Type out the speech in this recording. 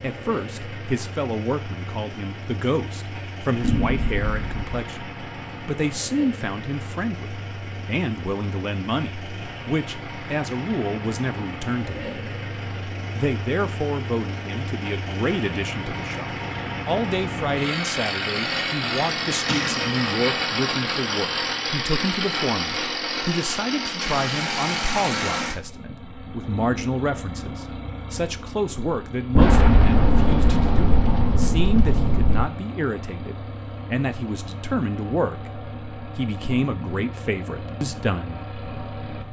At first, his fellow workmen called him the Ghost, from his white hair and complexion, but they soon found him friendly, and willing to lend money, which, as a rule, was never returned to him. They therefore voted him to be a great addition to the shop. All day Friday and Saturday he walked the streets of New York looking for work. He took him to the foreman, who decided to try him on a polyglot testament, with marginal references, such close work that most of the men refused to do it. Seeing that he could not be irritated, and that he was determined to work, he became a great favorite. It was done.